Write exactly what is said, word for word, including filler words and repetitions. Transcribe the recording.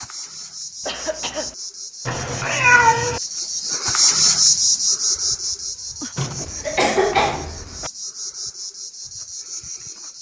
(no speech)